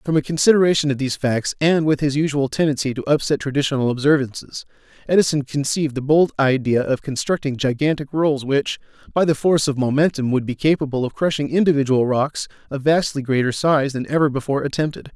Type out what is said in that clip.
From a consideration of these facts, and with his usual tendency to upset traditional observances, Edison conceived the bold idea of constructing gigantic rolls which, by the force of momentum, would be capable of crushing individual rocks of vastly greater size than ever before attempted.